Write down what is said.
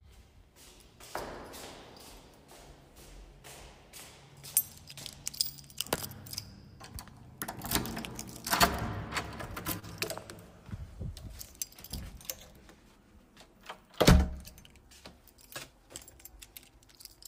(no speech)